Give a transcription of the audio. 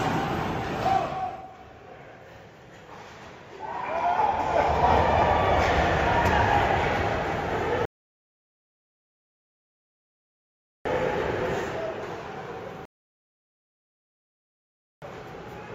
(no speech)